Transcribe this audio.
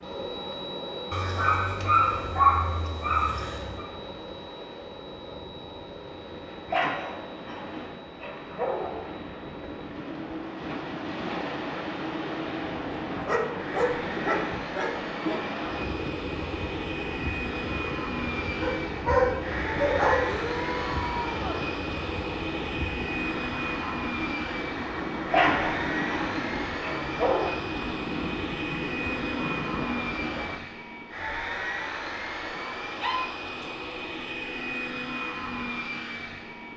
(no speech)